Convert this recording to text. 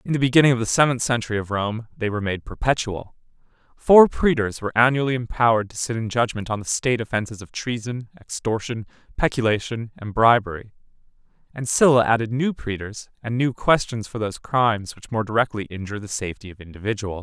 In the beginning of the 7th century of Rome, they were made perpetual. 4 praetors were annually empowered to sit in judgment on the state offenses of treason, extortion, peculation, and bribery. And Sylla added new praetors and new questions for those crimes which more directly injure the safety of individuals.